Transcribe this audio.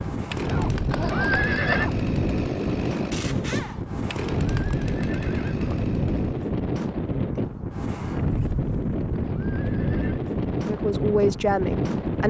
It was always jamming.